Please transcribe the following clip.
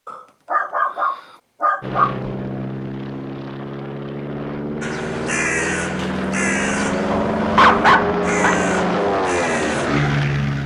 (no speech)